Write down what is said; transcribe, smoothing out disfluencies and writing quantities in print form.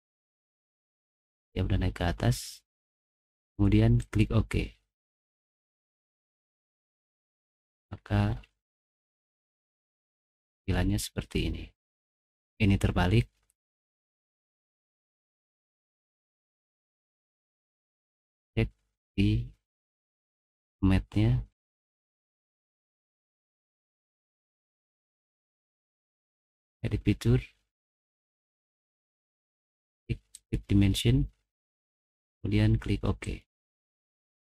Ya udah naik ke atas, kemudian klik OK. Maka tampilannya seperti ini. Ini terbalik. Cek di formatnya. Edit picture. Klik dimension. Kemudian klik OK.